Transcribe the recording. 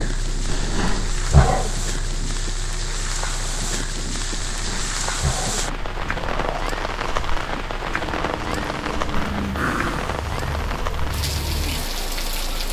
(no speech)